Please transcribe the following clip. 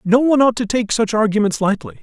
No one ought to take such arguments lightly.